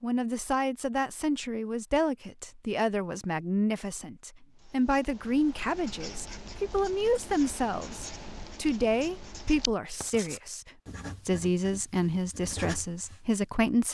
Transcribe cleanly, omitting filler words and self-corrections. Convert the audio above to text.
One of the sides of that century was delicate, the other was magnificent. And by the green cabbages, people amused themselves. Today, people are serious. Diseases and his distresses, his acquaintances